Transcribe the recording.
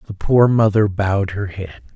The poor mother bowed her head.